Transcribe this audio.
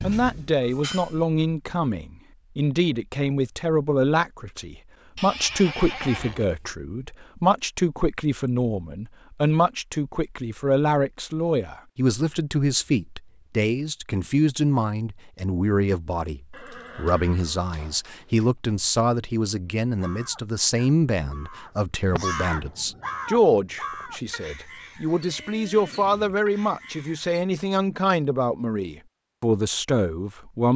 And that day was not long in coming. Indeed, it came with terrible alacrity, much too quickly for Gertrude, much too quickly for Norman, and much too quickly for Alaric's lawyer. He was lifted to his feet, dazed, confused in mind, and weary of body. Rubbing his eyes, he looked and saw that he was again in the midst of the same band of terrible bandits. "George," she said, "you will displease your father very much if you say anything unkind about Marie." For the stove, while